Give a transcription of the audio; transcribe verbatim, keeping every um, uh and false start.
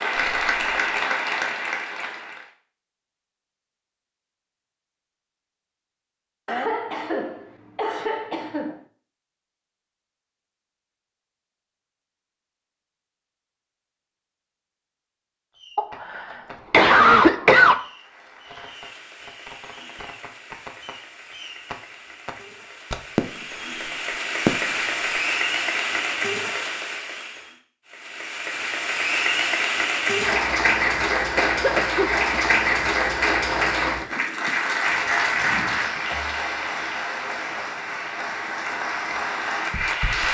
(no speech)